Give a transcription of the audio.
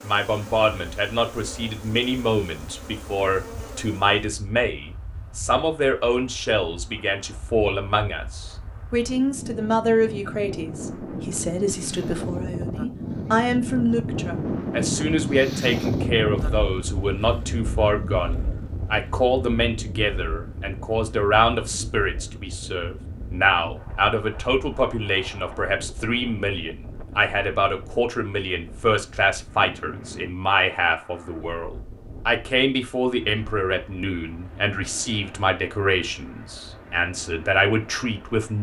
My bombardment had not proceeded many moments before, to my dismay, some of their own shells began to fall among us. "Greetings to the mother of Eucrates," he said as he stood before Ione. "I am from Leuctra." As soon as we had taken care of those who were not too far gone, I called the men together and caused a round of spirits to be served. Now, out of a total population of perhaps 3 million, I had about 250,000 first-class fighters in my half of the world. I came before the Emperor at noon and received my decorations, answered that I would treat with